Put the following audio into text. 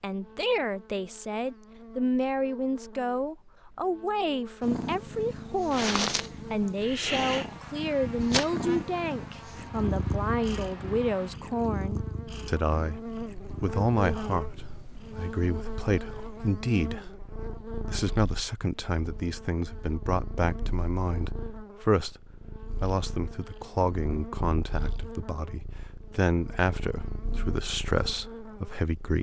And there, they said, the merry winds go, away from every horn, and they shall clear the mildew dank from the blind old widow's corn. Said I, with all my heart, I agree with Plato. Indeed, this is now the second time that these things have been brought back to my mind. First, I lost them through the clogging contact of the body, then after, through the stress of heavy grief.